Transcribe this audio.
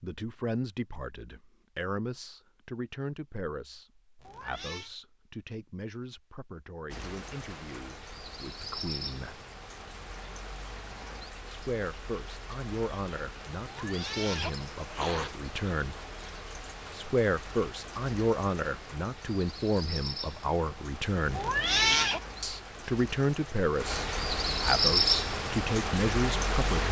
The two friends departed, Aramis to return to Paris, Athos to take measures preparatory to an interview with the Queen. Swear first, on your honor, not to inform him of our return. Swear first, on your honor, not to inform him of our return. To return to Paris, Athos to take measures preparatory